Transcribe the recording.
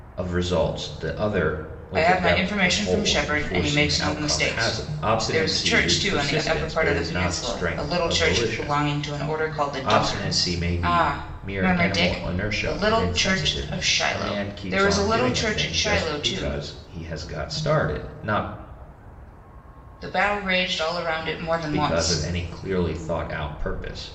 of results. The other, I have my information from Shepard, and he makes no mistakes. There's a church, too, on the upper part of the peninsula. A little church belonging to an order called the Doctrines. Remember, Dick? The little church of Shiloh. There was a little church at Shiloh, too. Because he has got started, not the battle raged all around it more than once. Because of any clearly thought out purpose.